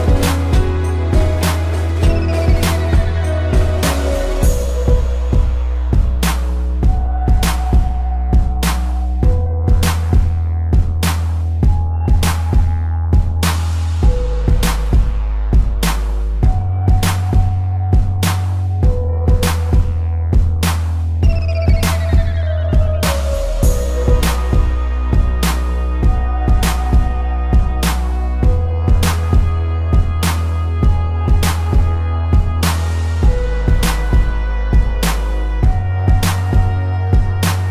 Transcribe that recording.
(no speech)